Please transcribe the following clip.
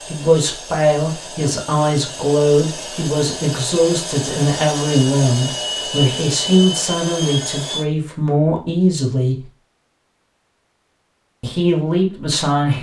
He was pale, his eyes glowed, he was exhausted in every limb, but he seemed suddenly to breathe more easily. He leaped beside